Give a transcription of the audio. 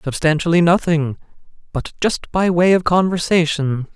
Substantially nothing, but just by way of conversation,